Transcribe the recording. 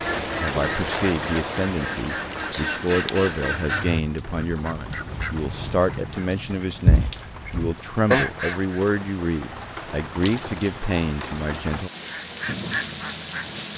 Have I perceived the ascendancy which Lord Orville has gained upon your mind? You will start at the mention of his name. You will tremble every word you read. I grieve to give pain to my gentle...